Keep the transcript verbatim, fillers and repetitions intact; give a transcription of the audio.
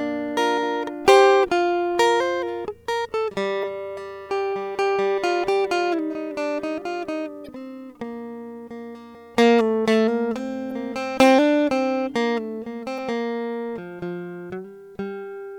(no speech)